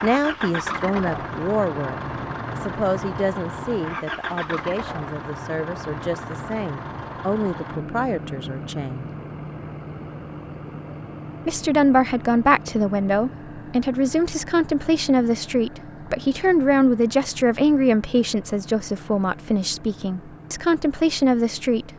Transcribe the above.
Now he is thrown up war work. Suppose he doesn't see that the obligations of the service are just the same, only the proprietors are chained. Mr. Dunbar had gone back to the window, and had resumed his contemplation of the street, but he turned round with a gesture of angry impatience as Joseph Wilmot finished speaking. His contemplation of the street,